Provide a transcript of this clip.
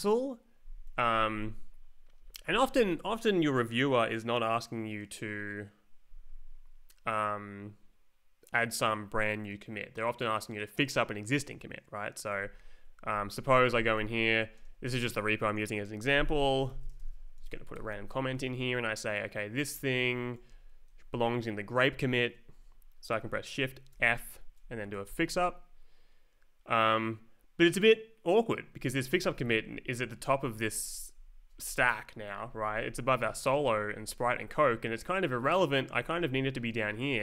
and often your reviewer is not asking you to add some brand new commit. They're often asking you to fix up an existing commit, right? So suppose I go in here, this is just the repo I'm using as an example. Just gonna put a random comment in here and I say, okay, this thing belongs in the grape commit. So I can press Shift F and then do a fix up. But it's a bit awkward because this fix up commit is at the top of this stack now, right? It's above our Solo and Sprite and Coke, and it's kind of irrelevant. I kind of need it to be down here.